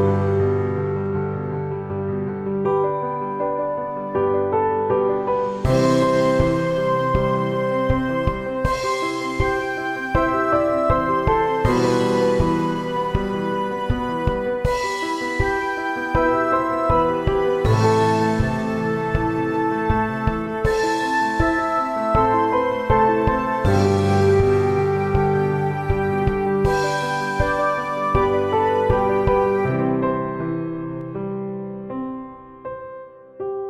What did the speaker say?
(no speech)